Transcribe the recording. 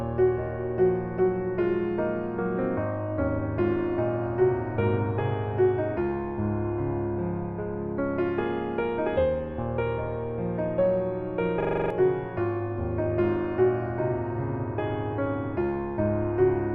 (no speech)